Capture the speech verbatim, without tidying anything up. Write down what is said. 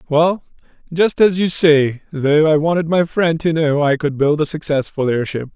Well, just as you say, though I wanted my friend to know I could build a successful airship.